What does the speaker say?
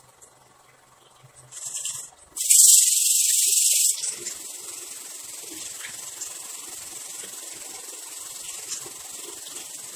(no speech)